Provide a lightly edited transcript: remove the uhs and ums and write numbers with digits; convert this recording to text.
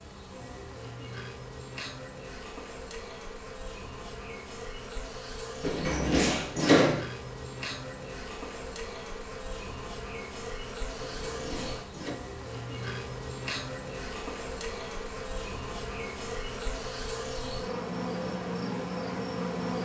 (no speech)